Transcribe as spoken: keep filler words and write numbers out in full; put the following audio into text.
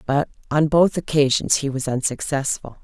but on both occasions he was unsuccessful.